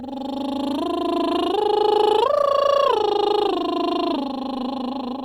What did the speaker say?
(no speech)